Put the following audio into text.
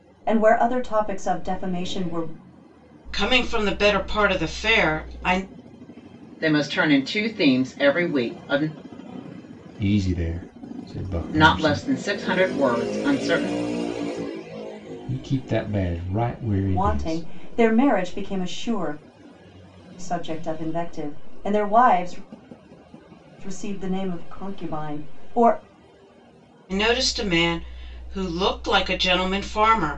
And where other topics of defamation were coming from the better part of the fair, They must turn in 2 themes every week. Easy there, said Buck. Not less than 600 words, uncertain. You keep that badge right where it is. Their marriage became a sure subject of invective, and their wives received the name of concubine. I noticed a man who looked like a gentleman farmer